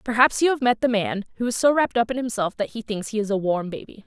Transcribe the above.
Perhaps you have met the man who is so wrapped up in himself that he thinks he is a warm baby.